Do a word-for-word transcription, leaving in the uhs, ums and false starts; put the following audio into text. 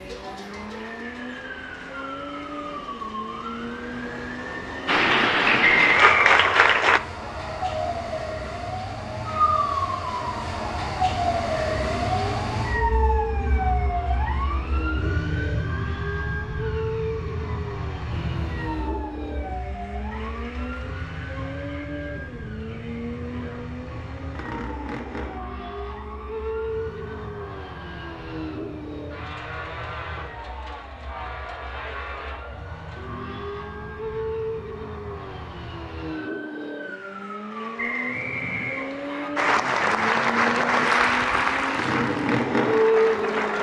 (no speech)